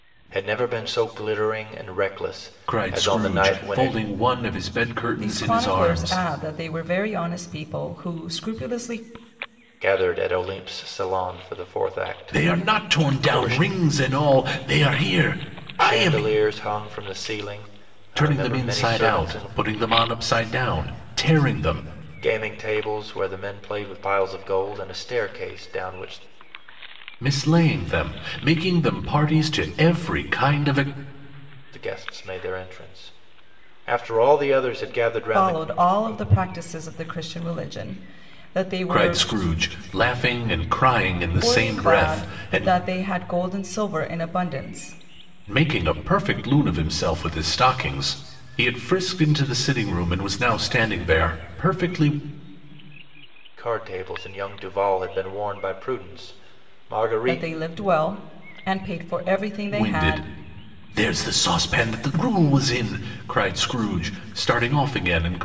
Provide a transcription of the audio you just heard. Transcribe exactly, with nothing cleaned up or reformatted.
had never been so glittering and reckless, cried as Scrooge, on the night when folding it... one of his bed curtains These in his arms. These chroniclers add that they were very honest people who scrupulously gathered at Olympe's salon for the fourth act. They are not torn down, rings and all. They are here. I am... Chandeliers hung from the ceiling. Turning them inside out, in... putting them on upside down, tearing them. Gaming tables where the men played with piles of gold, and a staircase down which... mislaying them, making them parties to every kind of a... The guests made their entrance. After all the others had gathered round... Followed the... all of the practices of the Christian religion. That they were... cried Scrooge, laughing and crying in the same breath, and... that they had gold and silver in abundance. Making a perfect loon of himself with his stockings. He had frisked into the sitting room and was now standing there, perfectly... Card tables and young Duval had been worn by Prudence. Marguerite... That they lived well, and paid for everything they winded. had. There's the saucepan that the gruel was in, cried Scrooge, starting off again and